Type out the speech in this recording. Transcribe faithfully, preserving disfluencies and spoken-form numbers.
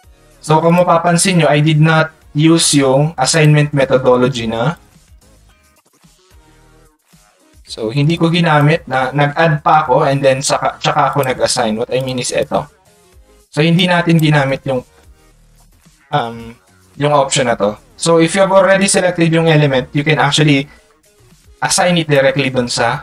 So kung mapapansin nyo, I did not use yung assignment methodology na. So hindi ko ginamit na nag-add pa ako and then saka, saka ako nag-assign. What I mean is ito. So hindi natin ginamit yung um, yung option na to. So if you have already selected yung element, you can actually assign it directly dun sa